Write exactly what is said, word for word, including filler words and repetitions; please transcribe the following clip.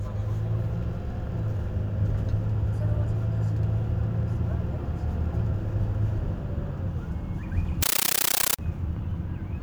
(no speech)